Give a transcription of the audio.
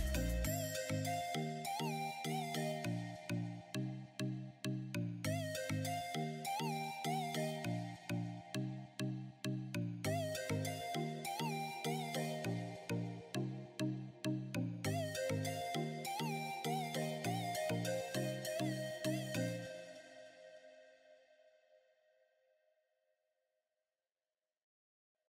(no speech)